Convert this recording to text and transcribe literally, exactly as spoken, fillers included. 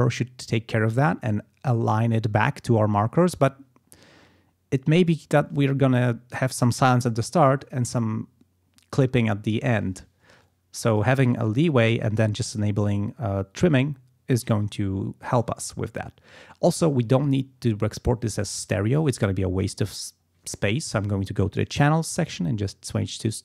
should take care of that and align it back to our markers. But it may be that we're going to have some silence at the start and some clipping at the end. So having a leeway and then just enabling uh, trimming is going to help us with that. Also, we don't need to export this as stereo. It's going to be a waste of space. So I'm going to go to the channels section and just switch to